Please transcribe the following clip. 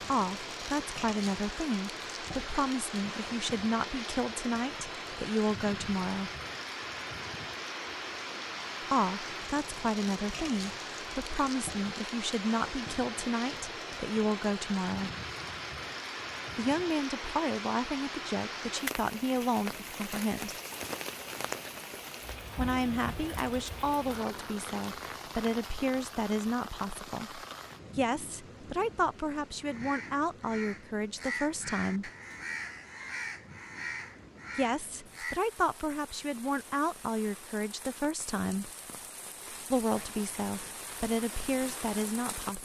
Ah, that's quite another thing. But promise me, if you should not be killed tonight, that you will go tomorrow. Ah, that's quite another thing. But promise me, if you should not be killed tonight, that you will go tomorrow. The young man departed, laughing at the joke which he thought he alone could comprehend. When I am happy, I wish all the world to be so, but it appears that is not possible. Yes, but I thought perhaps you had worn out all your courage the first time. Yes, but I thought perhaps you had worn out all your courage the first time. The world to be so, but it appears that is not possible.